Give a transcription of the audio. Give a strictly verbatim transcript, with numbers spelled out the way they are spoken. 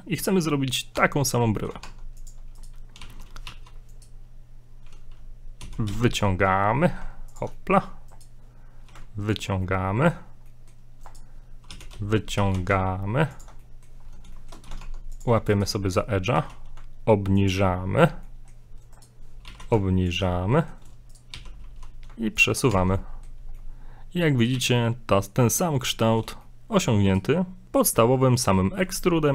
I chcemy zrobić taką samą bryłę. Wyciągamy, hopla, wyciągamy, wyciągamy, łapiemy sobie za edge'a, obniżamy, obniżamy i przesuwamy. I jak widzicie, to ten sam kształt osiągnięty podstawowym samym ekstrudem